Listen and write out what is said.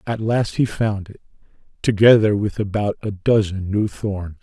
At last he found it, together with about a dozen new thorns.